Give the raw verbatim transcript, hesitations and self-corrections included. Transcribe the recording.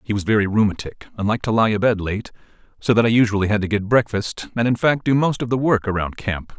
He was very rheumatic and liked to lie abed late, so that I usually had to get breakfast and in fact do most of the work around camp.